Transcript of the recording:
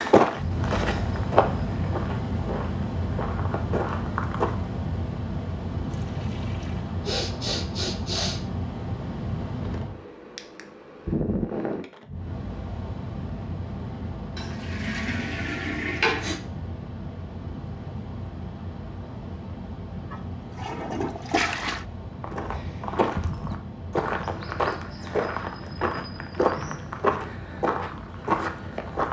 (no speech)